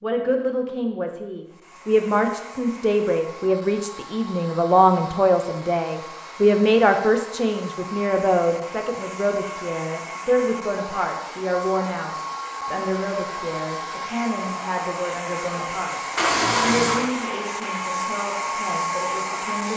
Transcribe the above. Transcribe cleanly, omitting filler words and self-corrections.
What a good little king was he! We have marched since daybreak, we have reached the evening of a long and toilsome day. We have made our first change with Mirabeau, the second with Robespierre, the third with Bonaparte. We are worn out. But under Robespierre, the cannon had the word under Bonaparte. Under Louis XVIII and Charles X, but it was the King